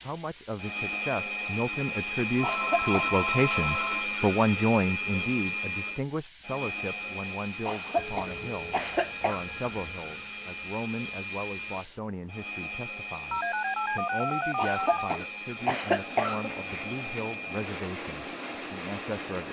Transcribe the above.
How much of the success Milton attributes to its location, for one joins, indeed, a distinguished fellowship when one builds upon a hill, or on several hills, as Roman as well as Bostonian history testifies, can only be guessed by its tribute in the form of the Blue Hills Reservation, the ancestor of